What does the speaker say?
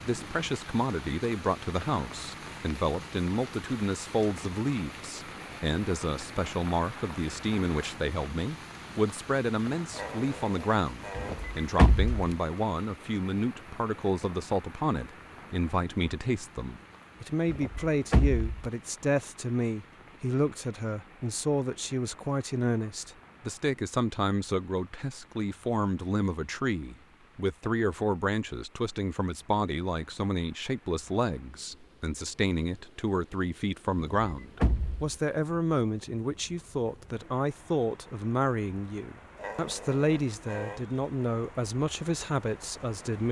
This precious commodity they brought to the house, enveloped in multitudinous folds of leaves, and as a special mark of the esteem in which they held me, would spread an immense leaf on the ground, and dropping one by one a few minute particles of the salt upon it, invite me to taste them. It may be play to you, but it's death to me. He looked at her and saw that she was quite in earnest. The stick is sometimes a grotesquely formed limb of a tree, with 3 or 4 branches twisting from its body like so many shapeless legs, and sustaining it 2 or 3 feet from the ground. Was there ever a moment in which you thought that I thought of marrying you? Perhaps the ladies there did not know as much of his habits as did me.